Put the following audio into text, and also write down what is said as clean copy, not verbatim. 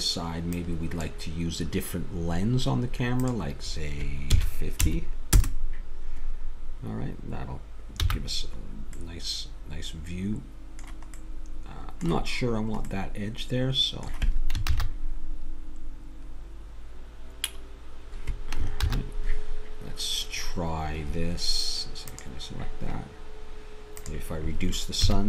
side, maybe we'd like to use a different lens on the camera, like say 50. All right, that'll give us a nice view. I'm not sure I want that edge there, so right, let's try this. So can I select that? Maybe if I reduce the sun